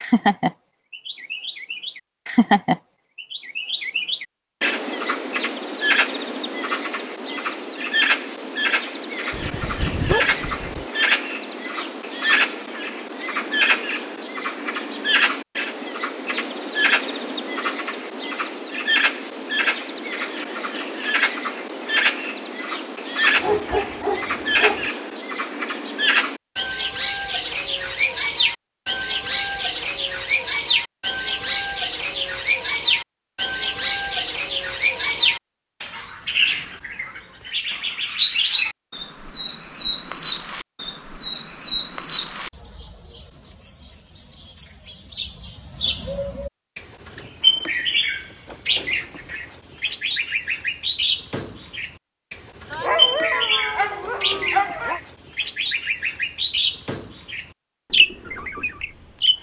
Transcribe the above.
(no speech)